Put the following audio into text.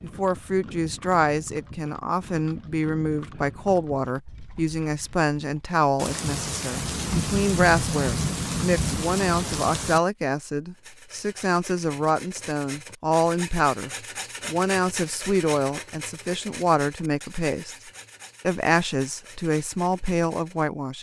Before fruit juice dries, it can often be removed by cold water, using a sponge and towel if necessary. To clean brassware, mix 1 ounce of oxalic acid, 6 ounces of rotten stone, all in powder, 1 ounce of sweet oil, and sufficient water to make a paste. Of ashes to a small pail of whitewash.